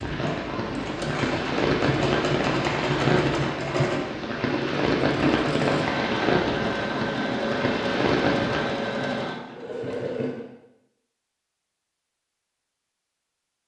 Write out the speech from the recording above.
(no speech)